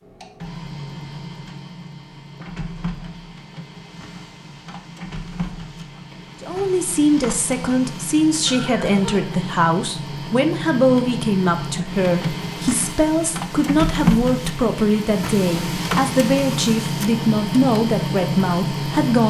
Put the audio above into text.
It only seemed a second since she had entered the house. When Mahabodhi came up to her, his spells could not have worked properly that day, as the bear chief did not know that Redmouth had gone